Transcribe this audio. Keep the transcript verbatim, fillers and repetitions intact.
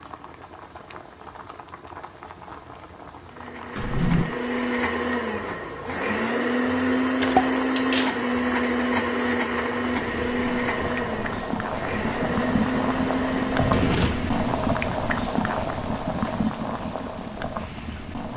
(no speech)